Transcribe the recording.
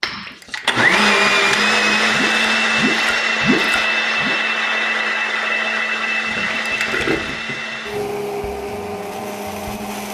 (no speech)